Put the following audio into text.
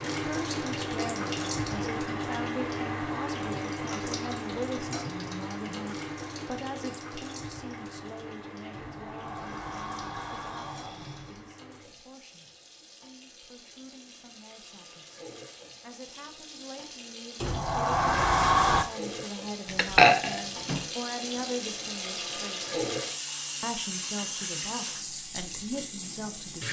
Personal trauma, as if the family can't possibly comprehend Willis's need monologue, but as if proof seemed slow to make its way to his mind, his eyes, inside a portion, seemed protruding from their sockets. As it happened late in the evening, he did not turn again to the head of the Marchand or any other distinguished person, dash himself to the box, and commit himself to the